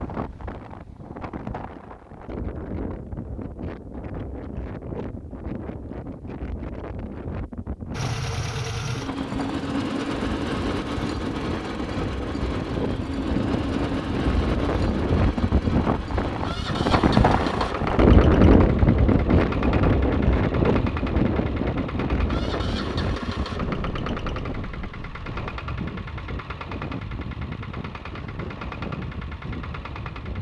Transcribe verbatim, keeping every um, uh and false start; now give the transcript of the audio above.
(no speech)